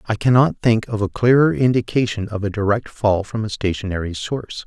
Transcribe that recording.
I cannot think of a clearer indication of a direct fall from a stationary source.